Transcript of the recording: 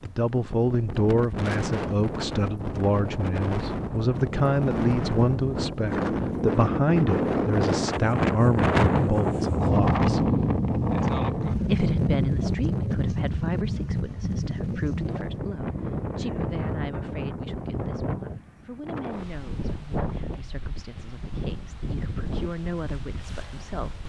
The double folding door of massive oak studded with large nails was of the kind that leads one to expect that behind it there is a stout armor with bolts and locks. If it had been in the street, we could have had 5 or 6 witnesses to have proved the first blow. Cheaper than I am afraid we shall get this one. For when a man knows from the unhappy circumstances of the case that he can procure no other witness but himself,